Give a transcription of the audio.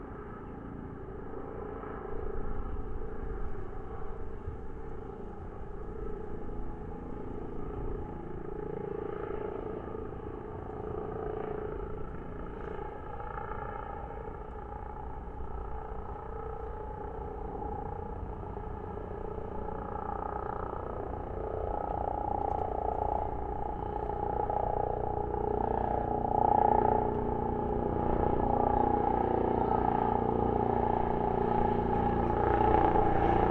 (no speech)